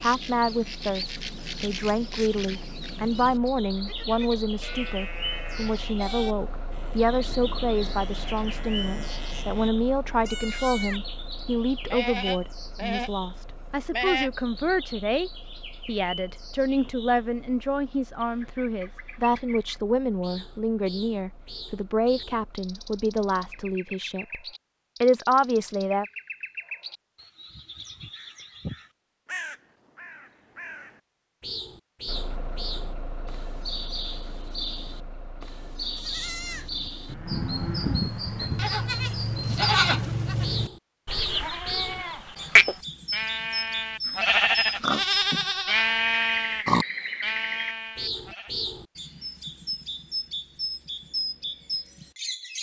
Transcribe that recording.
Half mad with thirst, they drank greedily, and by morning one was in a stupor from which he never woke, the other so crazed by the strong stimulant that when Emil tried to control him, he leaped overboard and was lost. "I suppose you're converted, eh?" he added, turning to Levin and drawing his arm through his. That in which the women were lingered near, for the brave captain would be the last to leave his ship. It is obviously that